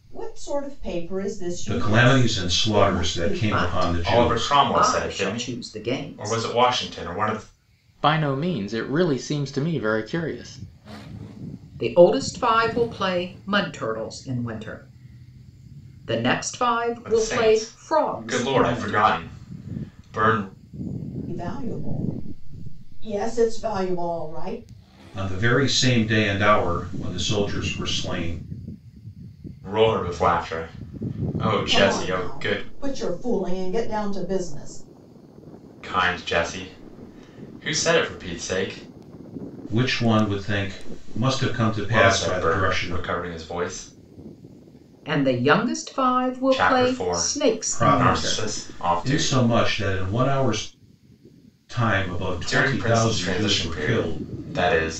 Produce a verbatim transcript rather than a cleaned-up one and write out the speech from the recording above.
What sort of paper is this? The calamities and slaughters that came upon the Jews. Oliver Cromwell said it, didn't he? Choose the games. Or was it Washington, or one of the... By no means. It really seems to me very curious. The oldest five will play mud turtles in winter. The next five what will play frogs. Good Lord, I've forgotten. Burn. Valuable. Yes, it's valuable, all right. On the very same day and hour when the soldiers were slain. Roared with laughter. Oh, Jessie, oh, good. Quit your fooling and get down to business. Kind Jessie. Who said it, for Pete's sake? Which one would think must have come to pass by the direction of recovering his voice. And the youngest five will Chapter play four. Snakes. Narcissus, off to. So much that in one hour's time about twenty thousand Jews were killed. That is,